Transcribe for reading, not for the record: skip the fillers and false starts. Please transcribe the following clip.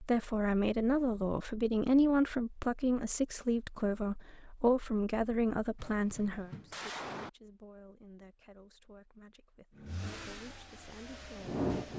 Therefore I made another law, forbidding anyone from plucking a 6-leaved clover, or from gathering other plants and herbs, which the witches boil in their kettles to work magic with, or reach the sandy floor,